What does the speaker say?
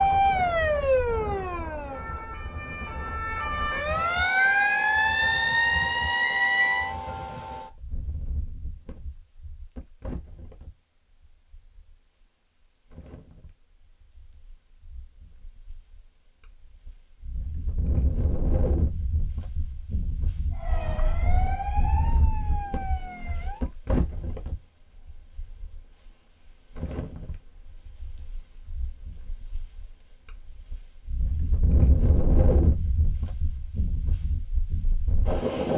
(no speech)